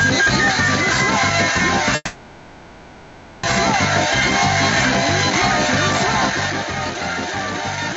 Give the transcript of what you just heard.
(no speech)